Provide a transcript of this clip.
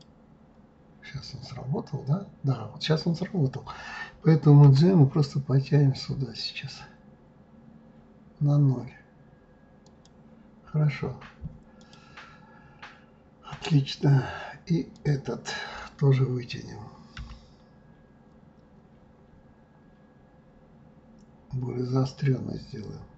Сейчас он сработал, да? Да, вот сейчас он сработал. Поэтому G мы просто потянем сюда сейчас. На 0. Хорошо. Отлично. И этот тоже вытянем. Более заостренно сделаем.